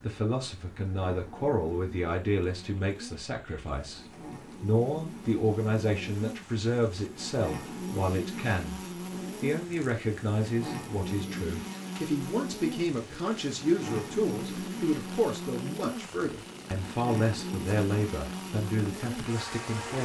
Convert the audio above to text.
The philosopher can neither quarrel with the idealist who makes the sacrifice, nor the organisation that preserves itself while it can. He only recognises what is true. If he once became a conscious user of tools, he would of course go much further. And far less for their labour than do the capitalistic employers.